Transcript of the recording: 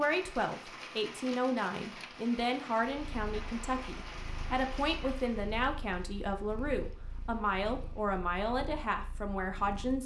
February 12, 1809, in then Hardin County, Kentucky, at a point within the now county of LaRue, a mile or a mile and a half from where Hodgins